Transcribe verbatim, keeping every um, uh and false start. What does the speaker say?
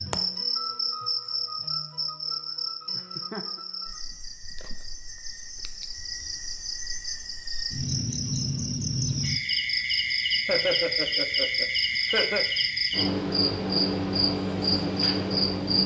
(no speech)